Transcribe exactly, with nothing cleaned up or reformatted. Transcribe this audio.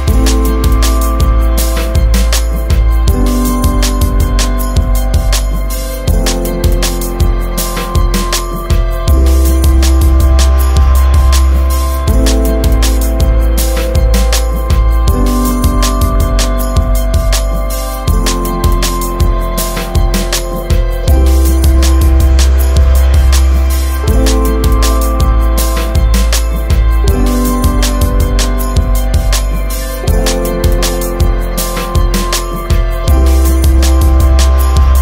(no speech)